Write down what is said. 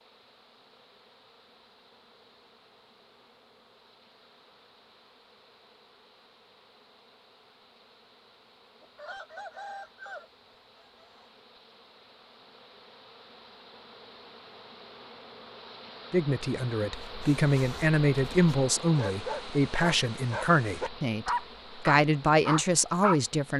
Dignity under it, becoming an animated impulse only, a passion incarnate. Guided by interests always different